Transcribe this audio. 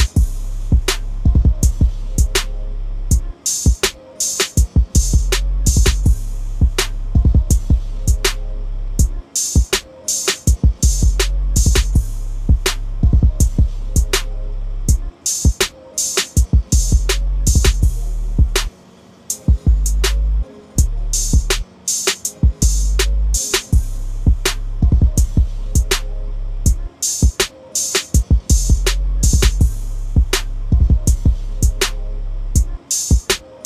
(no speech)